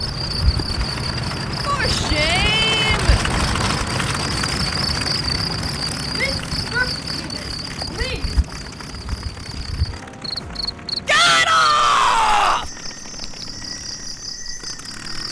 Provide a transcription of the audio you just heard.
For shame! Mr. Penis, please! Get off!